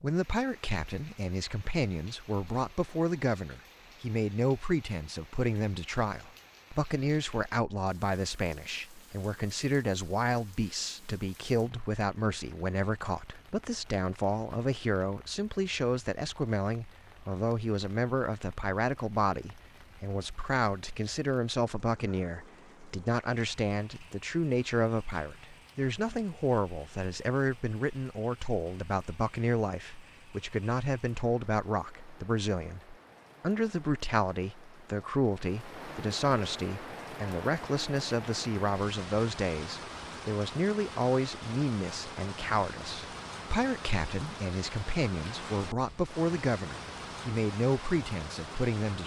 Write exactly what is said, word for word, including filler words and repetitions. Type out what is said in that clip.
When the pirate captain and his companions were brought before the governor, he made no pretense of putting them to trial. Buccaneers were outlawed by the Spanish and were considered as wild beasts to be killed without mercy whenever caught. But this downfall of a hero simply shows that Esquemeling, although he was a member of the piratical body and was proud to consider himself a buccaneer, did not understand the true nature of a pirate. There's nothing horrible that has ever been written or told about the buccaneer life which could not have been told about Rock, the Brazilian. Under the brutality, the cruelty, the dishonesty, and the recklessness of the sea robbers of those days, there was nearly always meanness and cowardice. The pirate captain and his companions were brought before the governor. He made no pretense of putting them to